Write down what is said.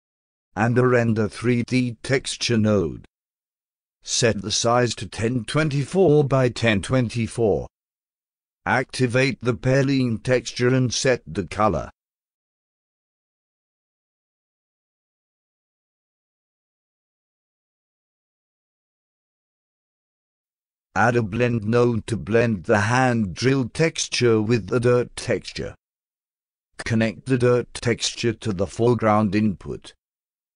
and a Render 3D texture node. Set the size to 1024 by 1024. Activate the Perlene texture and set the color. Add a blend node to blend the hand drill texture with the dirt texture. Connect the dirt texture to the foreground input.